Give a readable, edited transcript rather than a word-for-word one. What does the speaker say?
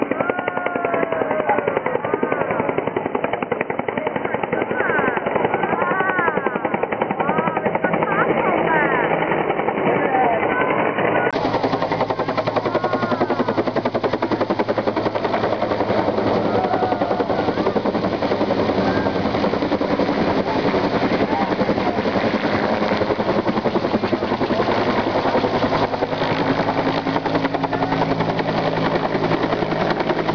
(no speech)